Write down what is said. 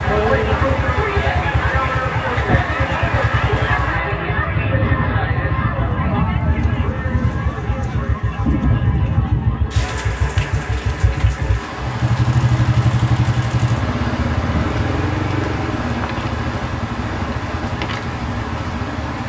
(no speech)